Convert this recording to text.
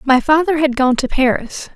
My father had gone to Paris.